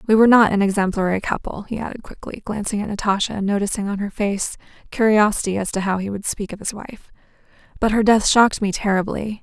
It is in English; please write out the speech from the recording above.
We were not an exemplary couple, he added quickly, glancing at Natasha and noticing on her face curiosity as to how he would speak of his wife. But her death shocked me terribly.